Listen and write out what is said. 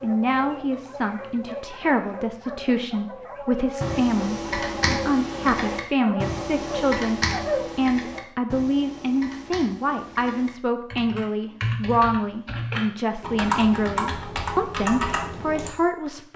And now he is sunk into terrible destitution, with his family, an unhappy family of 6 children, and, I believe, an insane wife." Ivan spoke angrily, wrongly, unjustly and angrily. Something, for his heart was